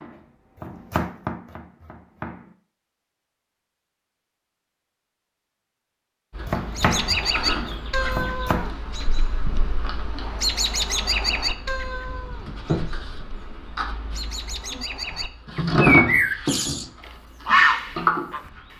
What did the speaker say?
(no speech)